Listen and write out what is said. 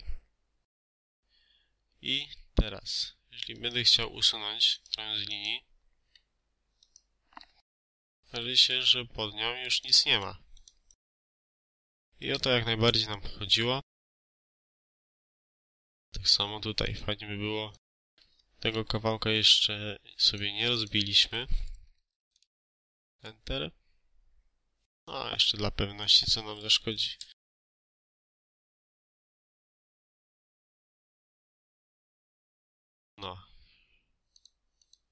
I teraz, jeżeli będę chciał usunąć trochę z linii, okaże się, że pod nią już nic nie ma. I o to jak najbardziej nam chodziło. Tak samo tutaj, fajnie by było. Tego kawałka jeszcze sobie nie rozbiliśmy. Enter. A, jeszcze dla pewności, co nam zaszkodzi. No.